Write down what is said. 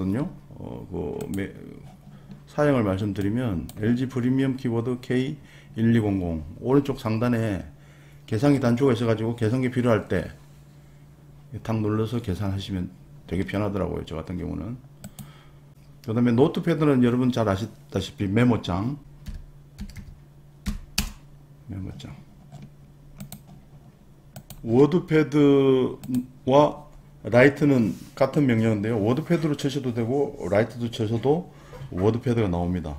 사양을 말씀드리면 LG 프리미엄 키보드 K1200 오른쪽 상단에 계산기 단추가 있어가지고 계산기 필요할 때 탁 눌러서 계산하시면 되게 편하더라고요. 저 같은 경우는. 그 다음에 노트패드는 여러분 잘 아시다시피 메모장 워드패드와 라이트는 같은 명령인데요. 워드패드로 쳐셔도 되고 라이트도 쳐셔도 워드패드가 나옵니다.